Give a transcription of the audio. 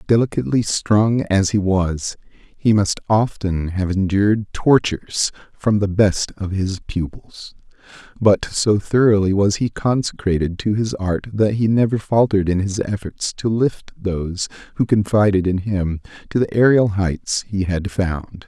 Delicately strung as he was, he must often have endured tortures from the best of his pupils. But so thoroughly was he consecrated to his art that he never faltered in his efforts to lift those who confided in him to the aerial heights he had found.